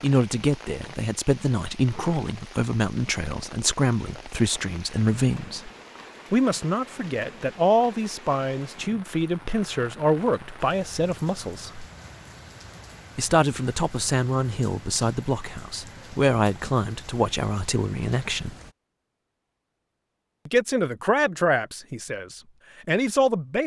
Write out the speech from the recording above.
In order to get there, they had spent the night in crawling over mountain trails and scrambling through streams and ravines. We must not forget that all these spines, tube feet, and pincers are worked by a set of muscles. It started from the top of San Juan Hill beside the blockhouse, where I had climbed to watch our artillery in action. Gets into the crab traps, he says, and eats all the bait.